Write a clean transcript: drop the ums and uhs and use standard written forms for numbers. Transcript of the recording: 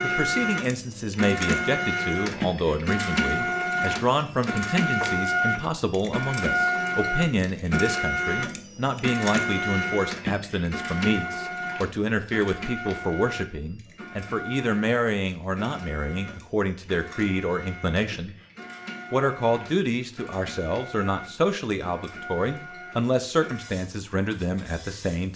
The preceding instances may be objected to, although unreasonably, as drawn from contingencies impossible among us. Opinion in this country, not being likely to enforce abstinence from meats, or to interfere with people for worshiping, and for either marrying or not marrying according to their creed or inclination. What are called duties to ourselves are not socially obligatory unless circumstances render them at the same